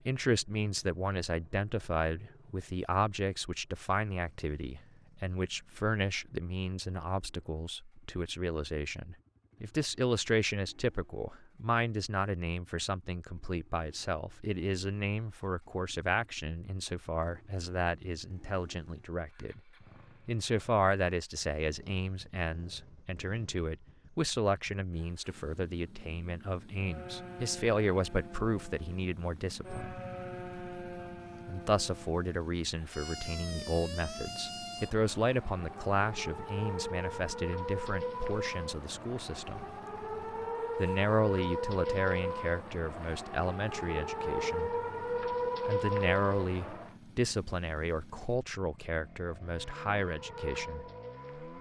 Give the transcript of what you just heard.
Interest means that one is identified with the objects which define the activity and which furnish the means and obstacles to its realization. If this illustration is typical, mind is not a name for something complete by itself. It is a name for a course of action insofar as that is intelligently directed. Insofar, that is to say, as aims, ends, enter into it, with selection of means to further the attainment of aims. His failure was but proof that he needed more discipline, and thus afforded a reason for retaining the old methods. It throws light upon the clash of aims manifested in different portions of the school system. The narrowly utilitarian character of most elementary education, and the narrowly disciplinary or cultural character of most higher education.